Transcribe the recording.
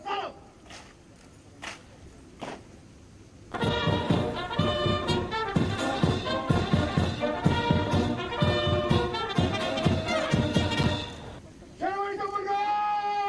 (no speech)